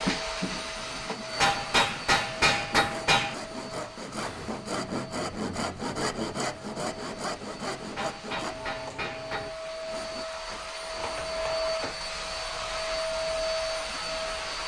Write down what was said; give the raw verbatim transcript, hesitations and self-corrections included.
(no speech)